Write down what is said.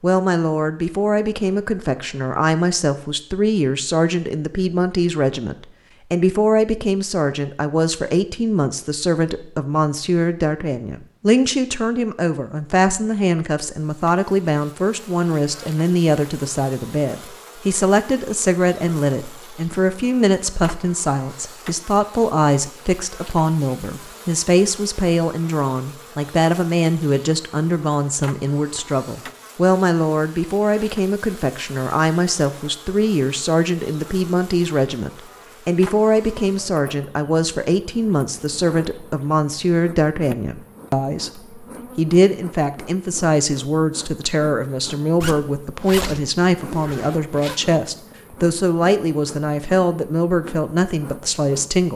Well, my lord, before I became a confectioner, I myself was 3 years sergeant in the Piedmontese regiment, and before I became sergeant, I was for 18 months the servant of Monsieur d'Artagnan. Ling Chu turned him over, unfastened the handcuffs, and methodically bound first one wrist and then the other to the side of the bed. He selected a cigarette and lit it, and for a few minutes puffed in silence, his thoughtful eyes fixed upon Milburgh. His face was pale and drawn, like that of a man who had just undergone some inward struggle. Well, my lord, before I became a confectioner, I myself was 3 years sergeant in the Piedmontese regiment, and before I became sergeant, I was for 18 months the servant of Monsieur d'Artagnan. He did, in fact, emphasize his words to the terror of Mr. Milburgh with the point of his knife upon the other's broad chest, though so lightly was the knife held that Milburgh felt nothing but the slightest tingle.